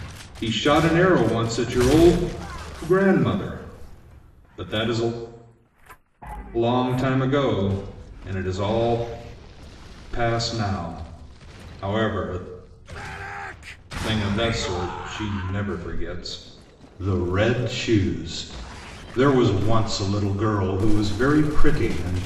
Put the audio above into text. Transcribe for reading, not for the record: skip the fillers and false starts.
He shot an arrow once at your old grandmother, but that is a long time ago, and it is all past now. However, a thing of that sort she never forgets. The red shoes. There was once a little girl who was very pretty and